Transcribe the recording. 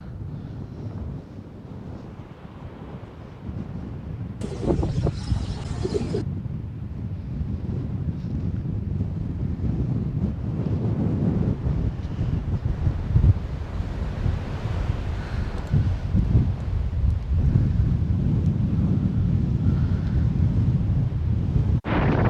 (no speech)